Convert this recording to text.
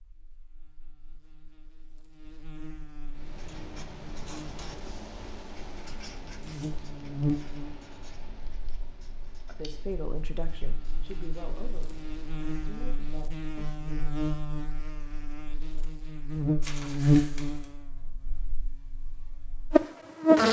This fatal introduction should be well over with. Do you know the best